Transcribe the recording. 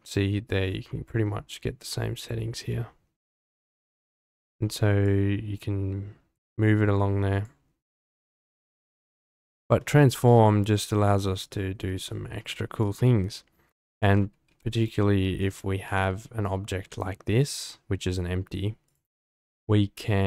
see there, you can pretty much get the same settings here. And so you can move it along there. But transform just allows us to do some extra cool things. And particularly if we have an object like this, which is an empty, we can